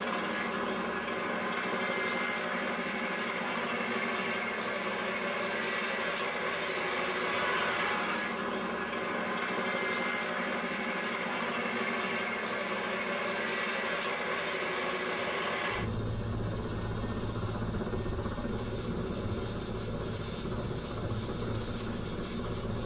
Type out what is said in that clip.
(no speech)